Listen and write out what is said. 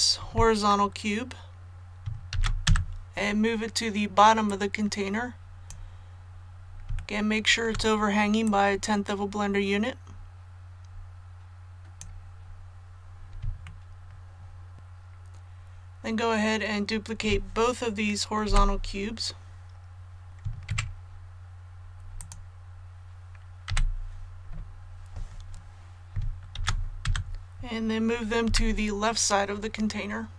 this horizontal cube and move it to the bottom of the container. Again, make sure it's overhanging by 1/10 of a blender unit. Then go ahead and duplicate both of these horizontal cubes. And then move them to the left side of the container.